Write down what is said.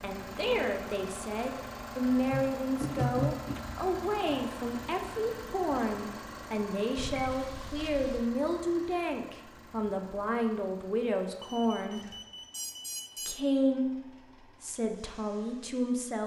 And there, they said, the merry winds go away from every bourne, and they shall clear the mildew dank from the blind old widow's corn. Cain, said Tommy to himself,